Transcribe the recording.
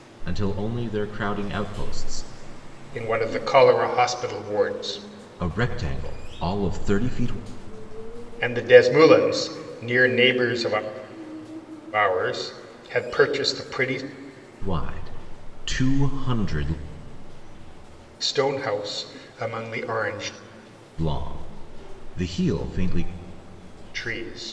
until only their crowding outposts. In one of the cholera hospital wards. A rectangle, all of 30 feet. And the Desmoulins, near neighbors of ours, had purchased a pretty wide 200 stone house among the orange long, the heel faintly trees.